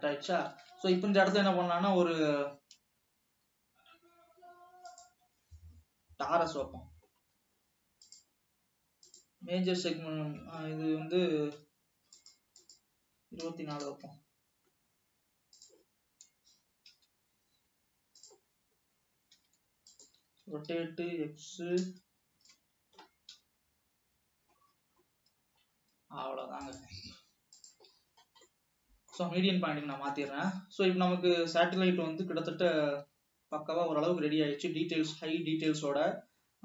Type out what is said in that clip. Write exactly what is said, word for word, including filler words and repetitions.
ஆயிடுச்சா. ஸோ இப்போ இந்த இடத்துல என்ன பண்ணலாம்னா ஒரு டாரஸ் வைப்போம். மேஜர் செக்மெண்ட் இது வந்து இருபத்தி நாலு வைப்போம். ரொட்டேட் எக்ஸ் அவ்வளோதாங்க. ஸோ மீடியன் பாயிண்ட்டுக்கு நான் மாற்றிடுறேன். ஸோ இப்போ நமக்கு சேட்டலைட் வந்து கிட்டத்தட்ட பக்காவாக ஓரளவுக்கு ரெடி ஆயிடுச்சு. Details high டீட்டெயில்ஸோட